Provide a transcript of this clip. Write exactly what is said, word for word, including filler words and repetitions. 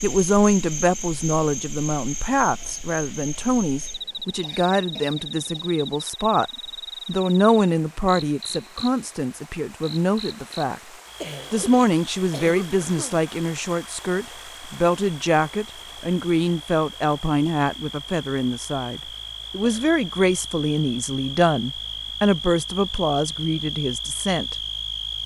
It was owing to Beppo's knowledge of the mountain paths, rather than Tony's, which had guided them to this agreeable spot, though no one in the party except Constance appeared to have noted the fact. This morning she was very businesslike in her short skirt, belted jacket, and green felt alpine hat with a feather in the side. It was very gracefully and easily done, and a burst of applause greeted his descent.